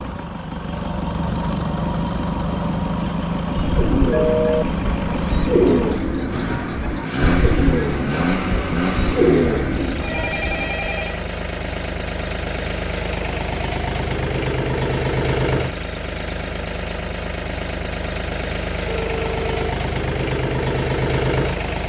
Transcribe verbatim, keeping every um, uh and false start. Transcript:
(no speech)